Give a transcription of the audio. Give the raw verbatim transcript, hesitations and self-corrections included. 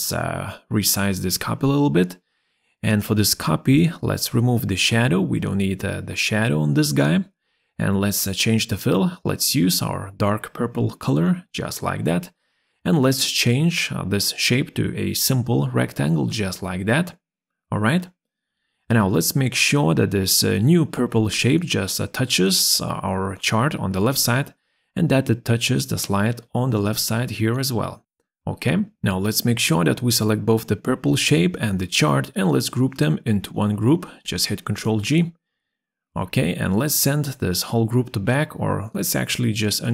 let's uh, resize this copy a little bit. And for this copy, let's remove the shadow. We don't need uh, the shadow on this guy. And let's uh, change the fill. Let's use our dark purple color, just like that. And let's change uh, this shape to a simple rectangle, just like that. Alright. And now let's make sure that this uh, new purple shape just uh, touches uh, our chart on the left side, and that it touches the slide on the left side here as well. Okay, now let's make sure that we select both the purple shape and the chart, and let's group them into one group. Just hit control G. Okay, and let's send this whole group to back, or let's actually just